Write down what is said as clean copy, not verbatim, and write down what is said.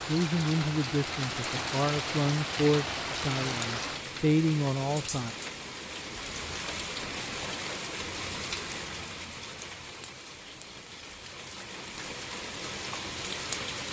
gazing into the distance at the far-flung forest skyline, fading on all sides.